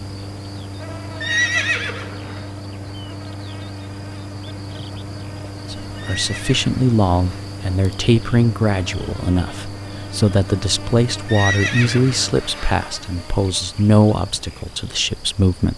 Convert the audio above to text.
are sufficiently long and they're tapering gradual enough so that the displaced water easily slips past and poses no obstacle to the ship's movement.